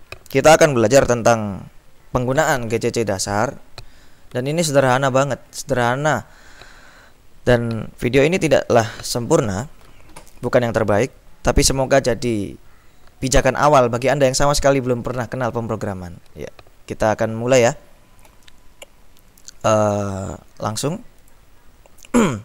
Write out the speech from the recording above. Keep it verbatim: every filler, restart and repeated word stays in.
kita akan belajar tentang penggunaan G C C dasar. Dan ini sederhana banget, sederhana. Dan video ini tidaklah sempurna, bukan yang terbaik, tapi semoga jadi pijakan awal bagi Anda yang sama sekali belum pernah kenal pemrograman. Ya, kita akan mulai ya. Uh, langsung.